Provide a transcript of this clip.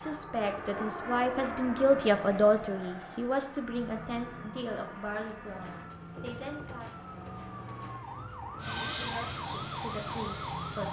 suspect that his wife has been guilty of adultery. He was to bring a 10th deal of barley corn. They then passed to the priest for